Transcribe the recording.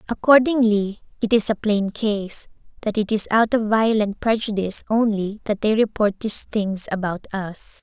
Accordingly, it is a plain case that it is out of violent prejudice only that they report these things about us.